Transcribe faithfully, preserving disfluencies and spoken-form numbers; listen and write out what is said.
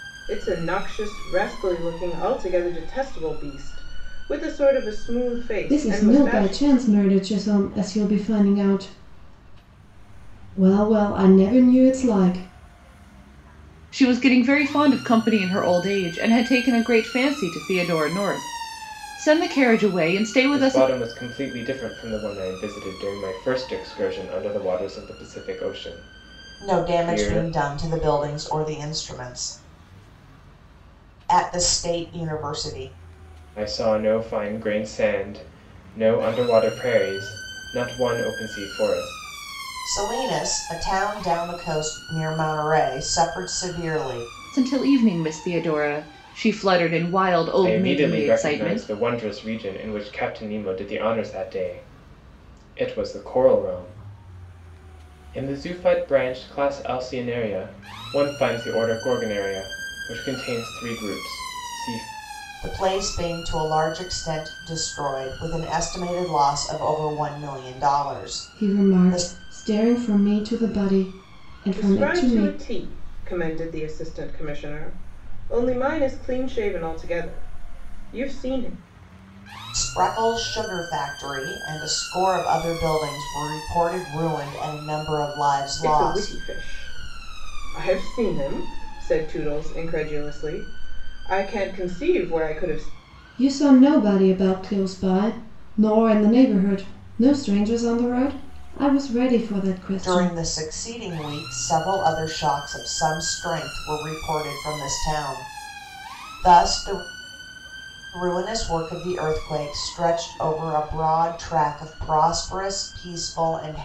It's a noxious, rascally-looking, altogether detestable beast, with a sort of a smooth face. This is no by chance murder, Chisholm, as you'll be finding out. Well, well, I never knew its like. She was getting very fond of company in her old age, and had taken a great fancy to Theodora North. Send the carriage away, and stay with us. This bottom was completely different from the one I had visited during my first excursion under the waters of the Pacific Ocean. No damage Here. being done to the buildings or the instruments. At the State University. I saw no fine-grained sand, no underwater prairies, not one open-sea forest. Salinas, a town down the coast near Monterey, suffered severely. Until evening, Miss Theodora. She fluttered in wild, old maidenly excitement. I immediately recognized the wondrous region in which Captain Nemo did the honors that day. It was the Coral Realm. In the zoophyte branch class Alcyonaria, one finds the order Gorgonaria, which contains three groups. See the place being to a large extent destroyed, with an estimated loss of over one million dollars. He remarked, the staring from me to the buddy, and from it to me. To a T, commended the Assistant Commissioner. Only mine is clean-shaven altogether. You've seen him. Spreckles Sugar Factory and a score of other buildings were reported ruined and a number of lives it's lost. It's a witty fish. I have seen him, said Toodles incredulously. I can't conceive where I could have... You saw nobody about close by, nor in the neighborhood. No strangers on the road? I was ready for that question. During the succeeding week, several other shocks of some strength were reported from this town. Thus, the ruinous work of the earthquake stretched over a broad tract of prosperous, peaceful, and